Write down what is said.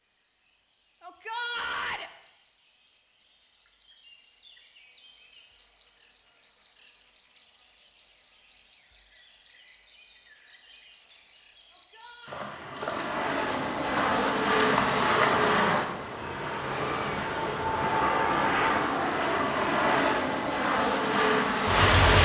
Oh, God!